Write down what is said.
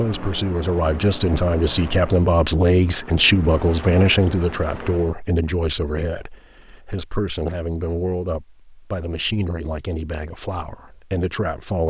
His pursuers arrived just in time to see Captain Bob's legs and shoe buckles vanishing through the trapdoor in the joist overhead, his person having been whirled up by the machinery like any bag of flour, and the trap falling